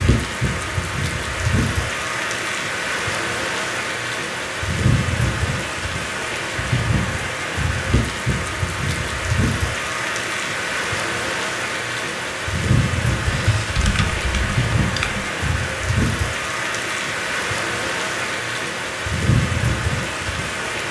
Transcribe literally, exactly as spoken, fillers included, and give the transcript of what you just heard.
(no speech)